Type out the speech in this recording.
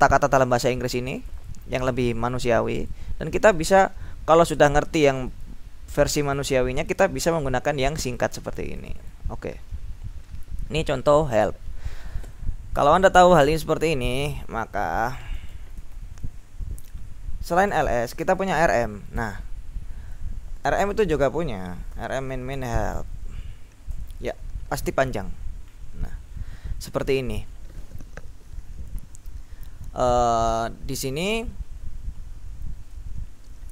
kata-kata dalam bahasa Inggris ini yang lebih manusiawi, dan kita bisa, kalau sudah ngerti yang versi manusiawinya, kita bisa menggunakan yang singkat seperti ini. Oke. Ini contoh help. Kalau Anda tahu hal ini seperti ini, maka selain ls kita punya rm. Nah, rm itu juga punya rm min help. Ya, pasti panjang. Nah, seperti ini. Di sini